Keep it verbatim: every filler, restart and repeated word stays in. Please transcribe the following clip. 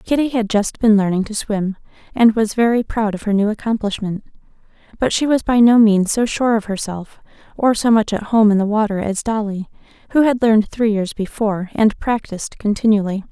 Kitty had just been learning to swim, and was very proud of her new accomplishment. But she was by no means so sure of herself, or so much at home in the water as Dolly, who had learned three years before and practiced continually.